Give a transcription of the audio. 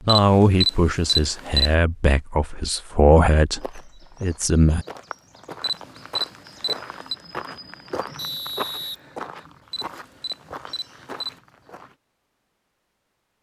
Now he pushes his hair back off his forehead. It's a mess.